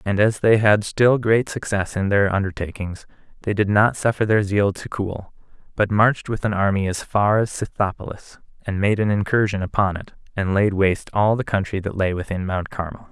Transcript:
And as they had still great success in their undertakings, they did not suffer their zeal to cool, but marched with an army as far as Scythopolis, and made an incursion upon it, and laid waste all the country that lay within Mount Carmel.